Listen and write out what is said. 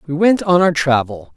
We went on our travel.